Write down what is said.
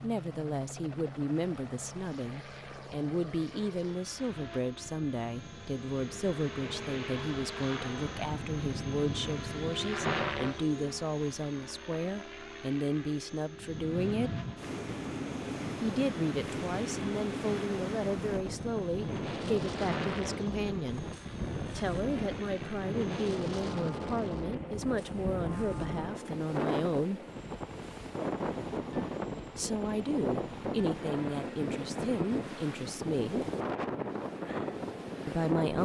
Nevertheless, he would remember the snubbing, and would be even with Silverbridge someday. Did Lord Silverbridge think that he was going to look after his lordship's horses, and do this always on the square, and then be snubbed for doing it? He did read it twice, and then folding the letter very slowly, gave it back to his companion. Tell her that my pride in being a member of Parliament is much more on her behalf than on my own. So I do. Anything that interests him interests me. By my